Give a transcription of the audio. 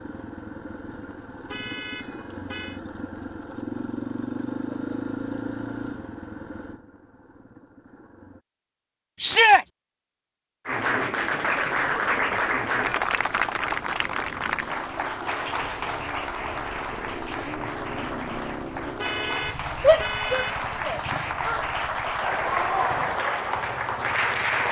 Shit!